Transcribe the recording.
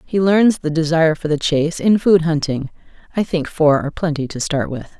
He learns the desire for the chase in food hunting. I think 4 are plenty to start with.